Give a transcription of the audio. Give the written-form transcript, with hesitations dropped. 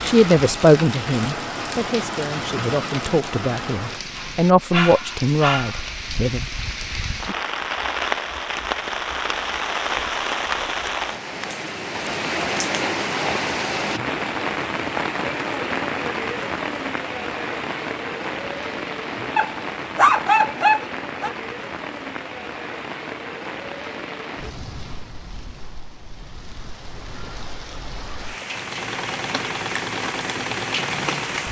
She had never spoken to him, but Hesper and she had often talked about him, and often watched him ride Heaven.